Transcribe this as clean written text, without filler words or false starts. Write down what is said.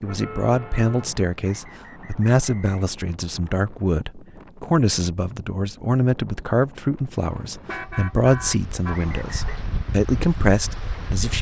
It was a broad paneled staircase with massive balustrades of some dark wood, cornices above the doors ornamented with carved fruit and flowers, and broad seats in the windows. Tightly compressed, as if she